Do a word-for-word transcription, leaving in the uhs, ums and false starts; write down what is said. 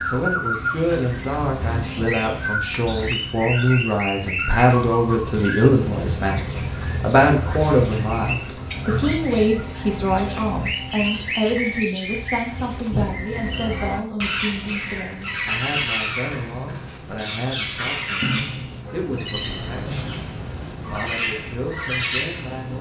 So when it was good and dark, I slid out from shore before moonrise and paddled over to the Illinois bank, about a quarter of a mile. The king waved his right arm, and evidently Mavis sang something badly and sat down on the crimson throne. I had my gun along, but I hadn't shot anything. It was for protection. Thought I could kill some game, I